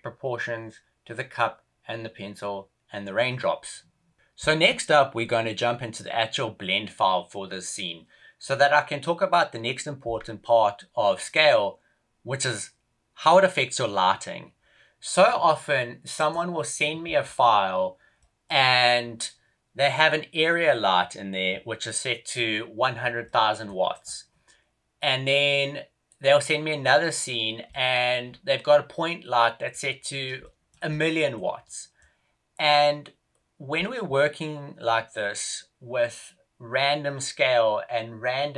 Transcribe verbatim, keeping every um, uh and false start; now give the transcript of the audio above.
proportions to the cup and the pencil and the raindrops. So next up, we're going to jump into the actual blend file for this scene so that I can talk about the next important part of scale, which is how it affects your lighting. So often someone will send me a file and they have an area light in there which is set to one hundred thousand watts. And then they'll send me another scene and they've got a point light that's set to a million watts. And when we're working like this with random scale and random